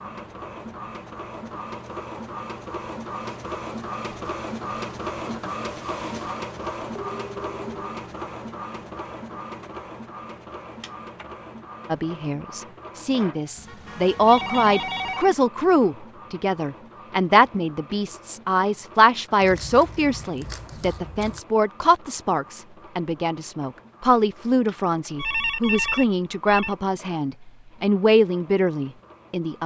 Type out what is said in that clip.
Chubby hares. Seeing this, they all cried, "Krizzle Kroo!" together, and that made the beast's eyes flash fire so fiercely that the fence board caught the sparks and began to smoke. Polly flew to Phronsie, who was clinging to Grandpapa's hand and wailing bitterly. In the